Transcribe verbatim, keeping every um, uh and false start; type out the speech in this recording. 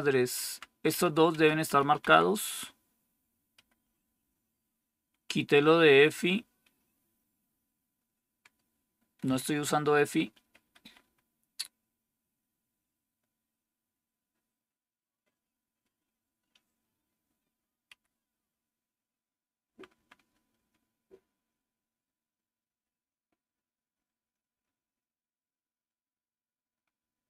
Estos dos deben estar marcados. Quité lo de EFI. No estoy usando EFI.